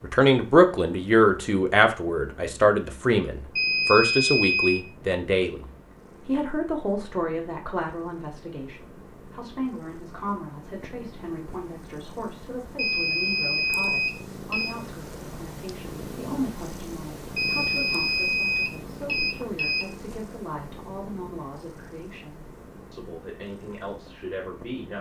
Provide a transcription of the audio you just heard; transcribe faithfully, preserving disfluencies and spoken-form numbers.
Returning to Brooklyn a year or two afterward, I started the Freeman, first as a weekly, then daily. He had heard the whole story of that collateral investigation, how Spangler and his comrades had traced Henry Poindexter's horse to the place where the Negro had caught it, on the outskirts of the plantation. The only question was how to account for a spectacle so peculiar as to give the lie to all the known laws of creation. That anything else should ever be. Now,